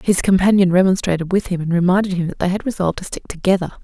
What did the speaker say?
His companion remonstrated with him and reminded him that they had resolved to stick together.